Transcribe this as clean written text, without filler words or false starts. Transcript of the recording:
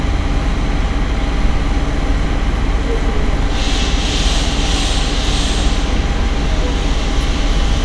(no speech)